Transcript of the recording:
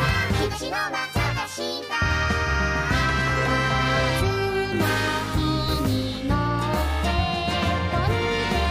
(no speech)